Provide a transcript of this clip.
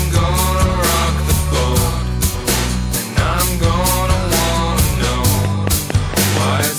(no speech)